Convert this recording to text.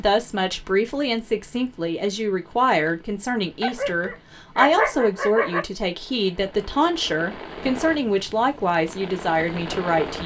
thus much briefly and succinctly as you required concerning Easter, I also exhort you to take heed that the tonsure, concerning which likewise you desired me to write to